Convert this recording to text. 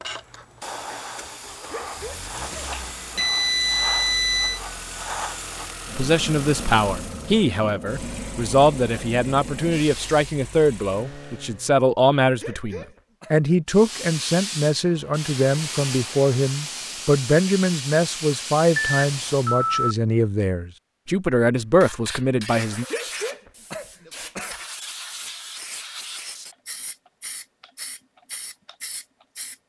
Possession of this power. He, however, resolved that if he had an opportunity of striking a third blow, it should settle all matters between them. And he took and sent messes unto them from before him, but Benjamin's mess was 5 times so much as any of theirs. Jupiter at his birth was committed by his...